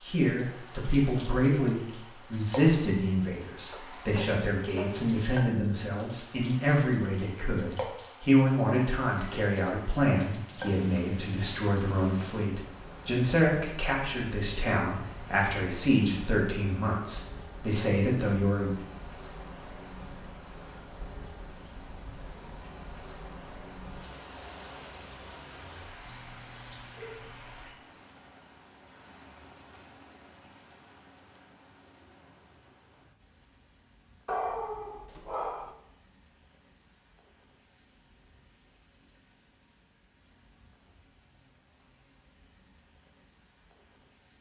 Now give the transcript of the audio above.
Here, the people bravely resisted the invaders. They shut their gates and defended themselves in every way they could. Huon wanted time to carry out a plan he had made to destroy the Roman fleet. Genseric captured this town after a siege of 13 months. They say that though your